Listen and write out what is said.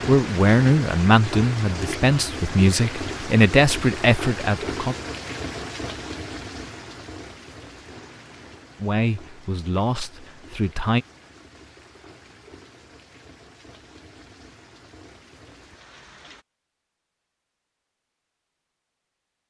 where Werner and Manton had dispensed with music in a desperate effort at way was lost through time.